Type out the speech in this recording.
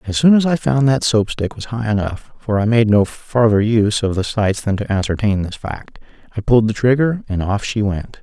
As soon as I found that soap stick was high enough, for I made no farther use of the sights than to ascertain this fact, I pulled the trigger, and off she went.